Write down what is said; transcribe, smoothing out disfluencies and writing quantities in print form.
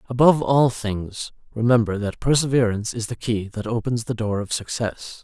Above all things, remember that perseverance is the key that opens the door of success.